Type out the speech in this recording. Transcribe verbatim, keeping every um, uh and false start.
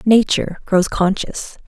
Nature grows conscious.